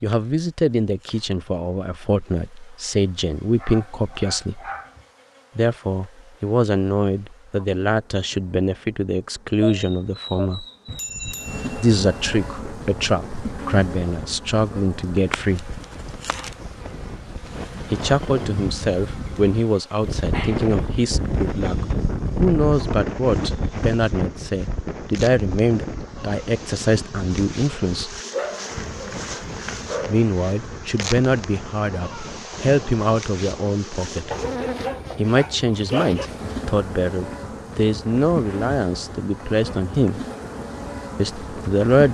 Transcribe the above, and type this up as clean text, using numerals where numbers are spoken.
"You have visited in the kitchen for over a fortnight," said Jane, weeping copiously. Therefore, he was annoyed that the latter should benefit to the exclusion of the former. "This is a trick, a trap," cried Bernard, struggling to get free. He chuckled to himself when he was outside, thinking of his good luck. Who knows but what, Bernard might say, did I remember I exercised undue influence? Meanwhile, should Bernard be hard up, help him out of your own pocket. He might change his mind, thought Beryl. There is no reliance to be placed on him. The lawyer